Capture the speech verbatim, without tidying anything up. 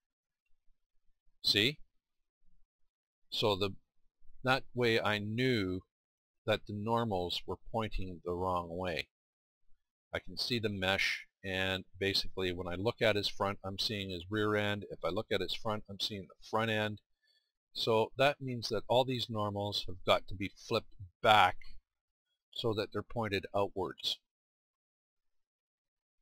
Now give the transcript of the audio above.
See? So the that way I knew that the normals were pointing the wrong way. I can see the mesh, and basically when I look at his front, I'm seeing his rear end. If I look at his front, I'm seeing the front end. So that means that all these normals have got to be flipped back so that they're pointed outwards.